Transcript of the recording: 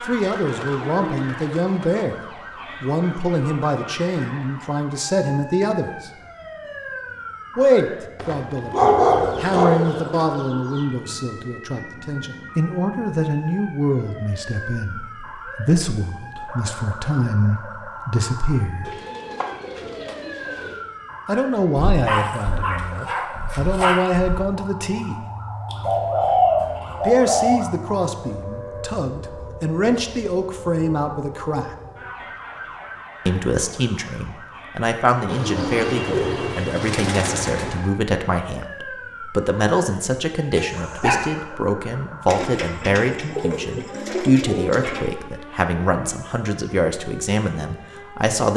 3 others were romping with a young bear, one pulling him by the chain and trying to set him at the others. "Wait!" cried Billy, hammering with the bottle on the windowsill to attract attention. In order that a new world may step in, this world must for a time disappear. I don't know why I had gone to the north. I don't know why I had gone to the T. Pierre seized the crossbeam, tugged, and wrenched the oak frame out with a crack. Into a steam train, and I found the engine fairly good and everything necessary to move it at my hand. But the metal's in such a condition of twisted, broken, vaulted, and buried confusion due to the earthquake that, having run some hundreds of yards to examine them, I saw